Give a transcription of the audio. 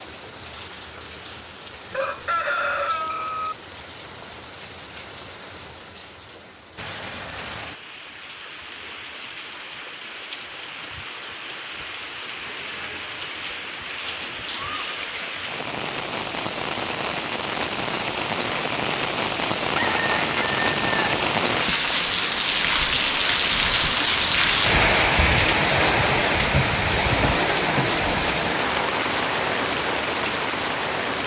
(no speech)